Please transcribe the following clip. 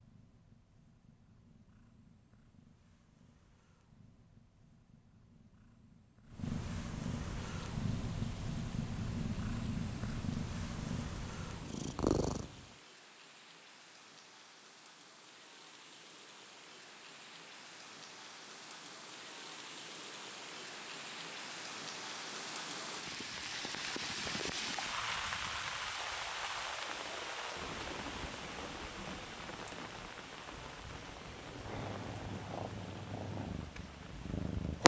(no speech)